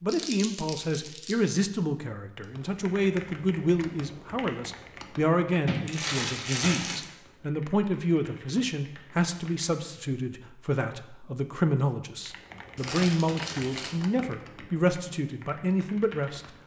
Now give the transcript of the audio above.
But if the impulse has irresistible character in such a way that the good will is powerless, we are again in the field of disease, and the point of view of the physician has to be substituted for that of the criminologist. The brain molecules can never be restituted by anything but rest